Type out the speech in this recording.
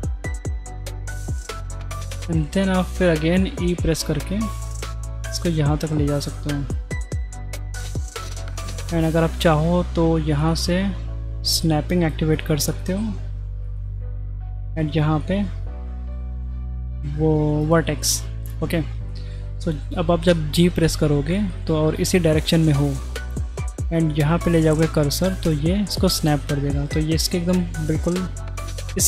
And then आप फिर again ई press करके इसको यहाँ तक ले जा सकते हो। एंड अगर आप चाहो तो यहाँ से स्नैपिंग एक्टिवेट कर सकते हो एंड यहाँ पे वो वर्टेक्स। ओके, सो अब आप जब जी प्रेस करोगे तो और इसी डायरेक्शन में हो एंड यहाँ पे ले जाओगे कर्सर तो ये इसको स्नैप कर देगा। तो ये इसके एकदम बिल्कुल